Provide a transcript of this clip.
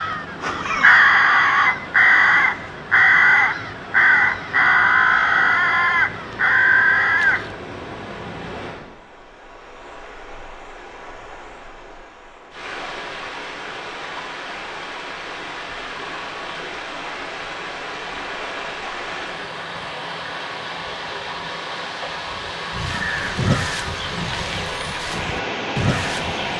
(no speech)